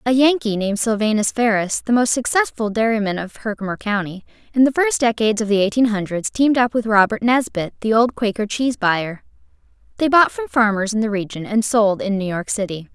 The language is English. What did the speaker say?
a Yankee named Sylvanus Ferris, the most successful dairyman of Herkimer County, in the first decades of the 1800s teamed up with Robert Nesbitt, the old Quaker cheese buyer. They bought from farmers in the region and sold in New York City.